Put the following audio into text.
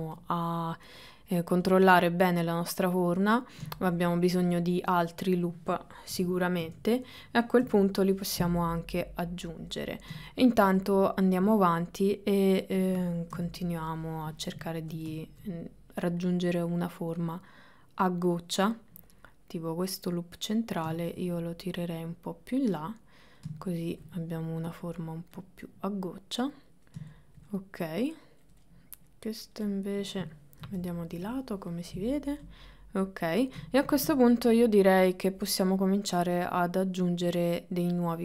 a controllare bene la nostra corna, abbiamo bisogno di altri loop sicuramente, e a quel punto li possiamo anche aggiungere. Intanto andiamo avanti e continuiamo a cercare di raggiungere una forma a goccia, tipo questo loop centrale io lo tirerei un po' più in là, così abbiamo una forma un po' più a goccia. Ok, questo invece vediamo di lato come si vede. Ok, e a questo punto io direi che possiamo cominciare ad aggiungere dei nuovi